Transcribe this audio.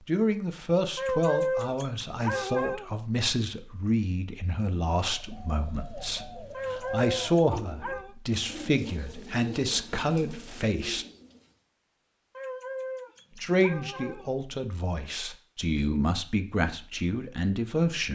During the first 12 hours I thought of Mrs. Reed in her last moments. I saw her disfigured and discoloured face, strangely altered voice. Due must be gratitude and devotion.